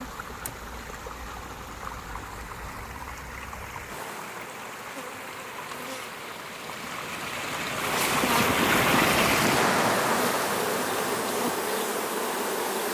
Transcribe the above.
(no speech)